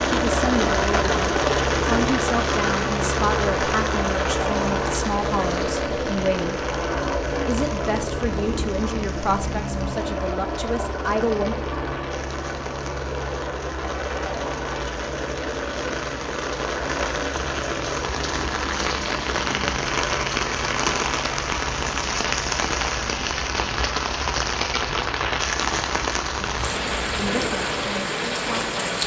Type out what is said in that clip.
The sun glowed low. Flung himself down in the spot where a path emerged from one of the small hollows, and waited. "Is it best for you to injure your prospects for such a voluptuous, idle woman?" And with that, we will cut back